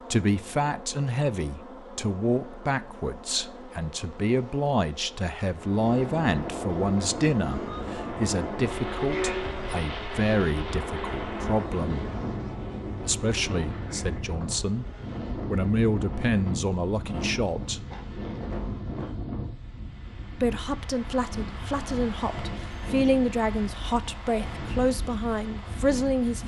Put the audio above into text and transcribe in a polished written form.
To be fat and heavy, to walk backwards, and to be obliged to have live ant for one's dinner is a very difficult problem. Especially, said Johnson, when a meal depends on a lucky shot. Bird hopped and fluttered and hopped, feeling the dragon's hot breath close behind, frizzling his